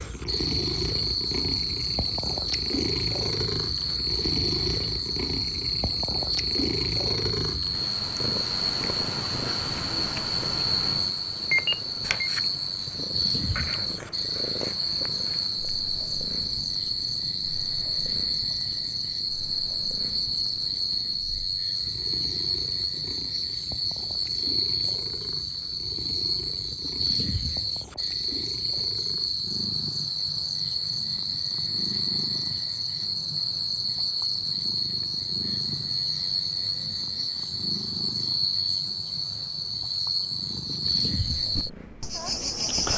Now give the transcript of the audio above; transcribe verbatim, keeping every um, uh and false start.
(no speech)